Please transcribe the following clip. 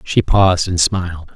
She paused and smiled.